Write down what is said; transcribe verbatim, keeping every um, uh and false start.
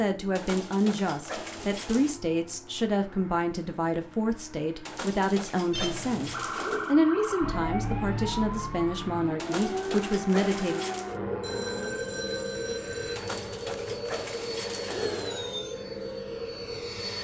said to have been unjust that three states should have combined to divide a fourth state without its own consent. And in recent times, the partition of the Spanish monarchy, which was meditated